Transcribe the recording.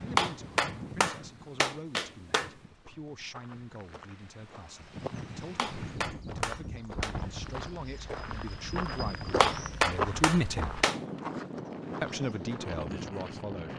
In the meantime, the princess caused a road to be made of pure shining gold leading to her castle. He told her that whoever came upon straight along it would be the true bridegroom, and they were to admit him. The reception of a detail which Rod followed